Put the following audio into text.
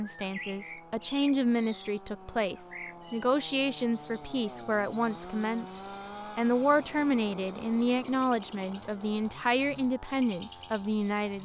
circumstances, a change of ministry took place. Negotiations for peace were at once commenced, and the war terminated in the acknowledgment of the entire independence of the United